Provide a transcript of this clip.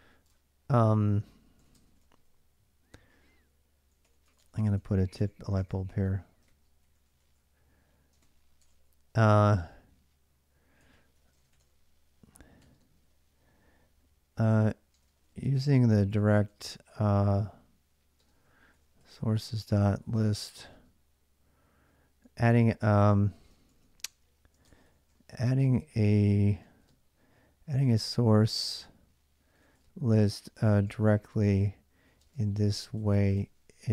I'm going to put a light bulb here. Using the direct sources.list, adding a source list directly in this way